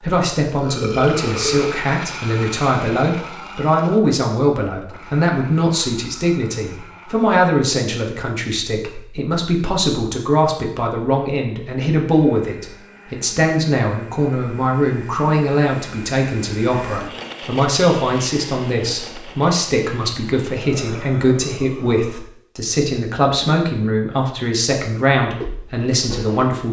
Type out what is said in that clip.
Could I step onto the boat in a silk hat and then retire below? But I am always unwell below, and that would not suit its dignity. For my other essential of a country stick, it must be possible to grasp it by the wrong end and hit a ball with it. It stands now in a corner of my room crying aloud to be taken to the opera. For myself, I insist on this. My stick must be good for hitting and good to hit with. To sit in the club smoking room after his second round and listen to the wonderful